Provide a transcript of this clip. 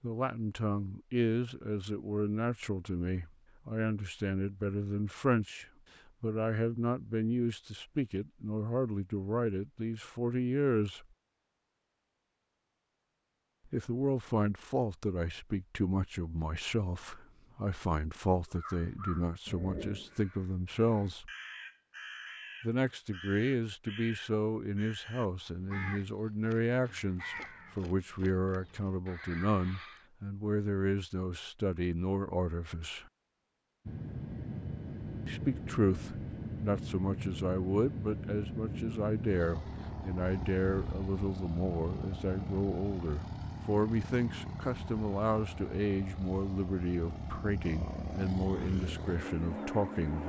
The Latin tongue is, as it were, natural to me. I understand it better than French, but I have not been used to speak it, nor hardly to write it, these 40 years. If the world find fault that I speak too much of myself, I find fault that they do not so much as think of themselves. The next degree is to be so in his house and in his ordinary actions, for which we are accountable to none, and where there is no study nor artifice. Speak truth, not so much as I would, but as much as I dare, and I dare a little the more as I grow older. For methinks custom allows to age more liberty of prating and more indiscretion of talking